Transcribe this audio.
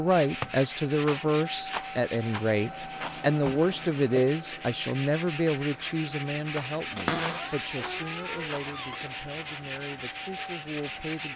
right as to the reverse, at any rate. And the worst of it is, I shall never be able to choose a man to help me, but shall sooner or later be compelled to marry the creature who will pay the